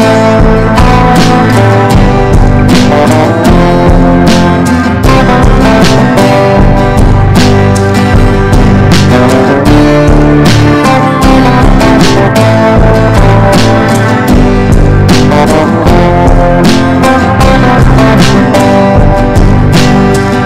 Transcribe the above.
(no speech)